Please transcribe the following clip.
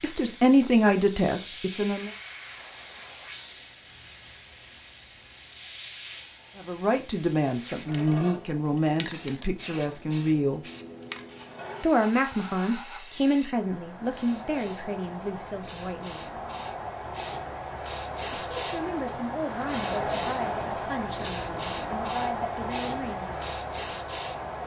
If there's anything I detest, it's I have a right to demand something unique and romantic and picturesque and real. Dora MacMahon came in presently, looking very pretty in blue silk and white lace. I came to remember some old rhyme about the bride that the sun shines on, and the bride that the rain rains on.